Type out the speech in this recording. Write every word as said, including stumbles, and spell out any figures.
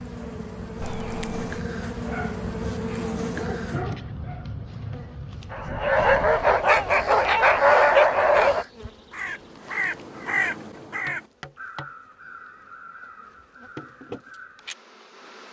(no speech)